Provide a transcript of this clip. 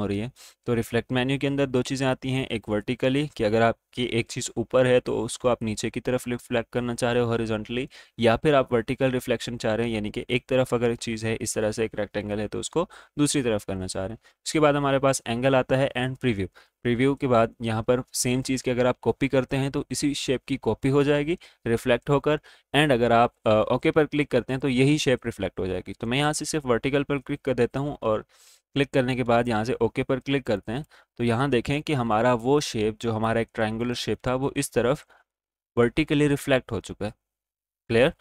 हो रही है। तो रिफ्लेक्ट मेन्यू के अंदर दो चीज़ें आती हैं, एक वर्टिकली कि अगर आपकी एक चीज़ ऊपर है तो उसको आप नीचे की तरफ रिफ्लेक्ट करना चाह रहे हो हॉरिजॉन्टली, या फिर आप वर्टिकल रिफ्लेक्शन चाह रहे हैं, यानी कि एक तरफ अगर चीज़ है इस तरह से एक रेक्टेंगल है तो उसको दूसरी तरफ करना चाह रहे हैं। उसके बाद हमारे पास एंगल आता है एंड प्रीव्यू। प्रीव्यू के बाद यहाँ पर सेम चीज़ की अगर आप कॉपी करते हैं तो इसी शेप की कॉपी हो जाएगी रिफ्लेक्ट होकर, एंड अगर आप ओके पर क्लिक करते हैं तो यही शेप रिफ्लेक्ट हो जाएगी। तो मैं यहाँ से सिर्फ वर्टिकल पर क्लिक कर देता हूँ और क्लिक करने के बाद यहाँ से ओके पर क्लिक करते हैं तो यहाँ देखें कि हमारा वो शेप जो हमारा एक ट्रायंगुलर शेप था वो इस तरफ वर्टिकली रिफ्लेक्ट हो चुका है। क्लियर?